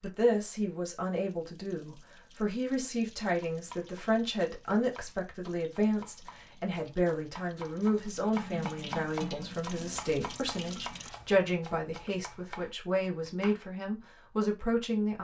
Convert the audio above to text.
But this he was unable to do, for he received tidings that the French had unexpectedly advanced, and had barely time to remove his own family and valuables from his estate. The personage, judging by the haste with which way was made for him, was approaching the